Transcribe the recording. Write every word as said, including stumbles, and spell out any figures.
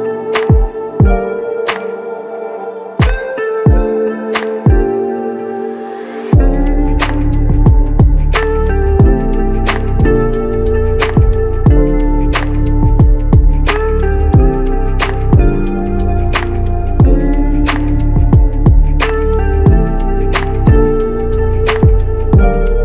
(no speech)